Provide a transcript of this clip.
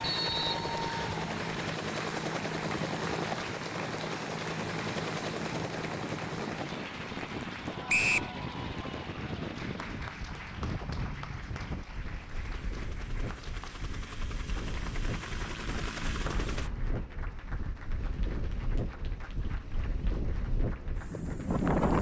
(no speech)